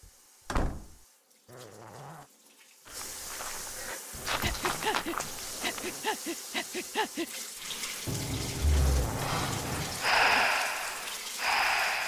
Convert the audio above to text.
(no speech)